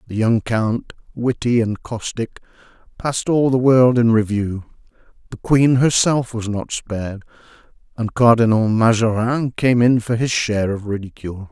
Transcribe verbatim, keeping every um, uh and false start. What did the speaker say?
The young count, witty and caustic, passed all the world in review. The queen herself was not spared, and Cardinal Mazarin came in for his share of ridicule.